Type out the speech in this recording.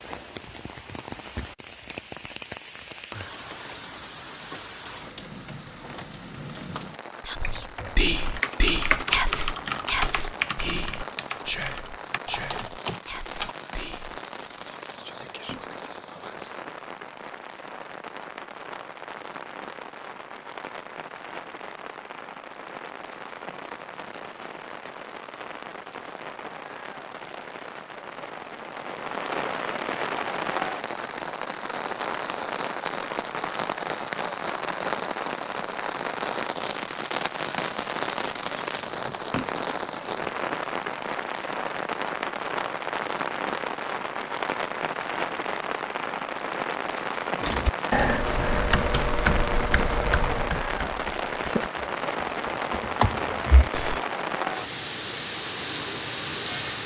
(no speech)